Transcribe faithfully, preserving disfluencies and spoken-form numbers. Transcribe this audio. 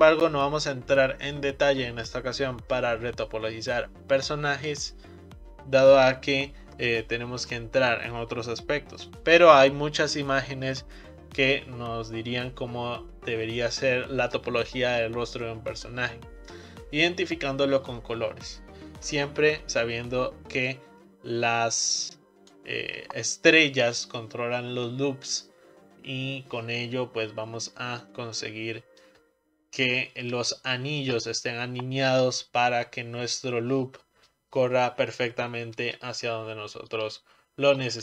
embargo, no vamos a entrar en detalle en esta ocasión para retopologizar personajes, dado a que eh, tenemos que entrar en otros aspectos. Pero hay muchas imágenes que nos dirían cómo debería ser la topología del rostro de un personaje, identificándolo con colores, siempre sabiendo que las eh, estrellas controlan los loops y con ello pues vamos a conseguir que los anillos estén alineados para que nuestro loop corra perfectamente hacia donde nosotros lo necesitamos.